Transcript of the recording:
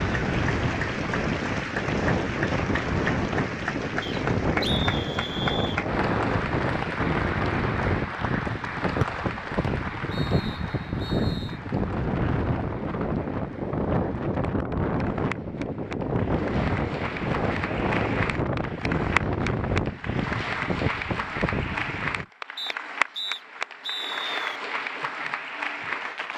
(no speech)